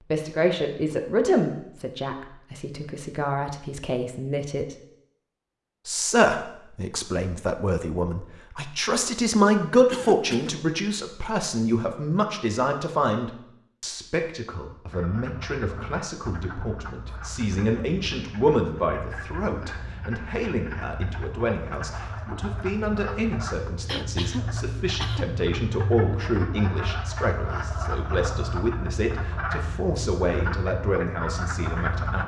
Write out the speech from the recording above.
"Mr. Groschut is at Rudham," said Jack, as he took a cigar out of his case and lit it. "Sir," exclaimed that worthy woman, "I trust it is my good fortune to produce a person you have much desired to find." Spectacle of a matron of classical deportment seizing an ancient woman by the throat and hailing her into a dwelling-house would have been under any circumstances sufficient temptation to all true English stragglers, so blessed as to witness it, to force a way into that dwelling-house and see the matter out.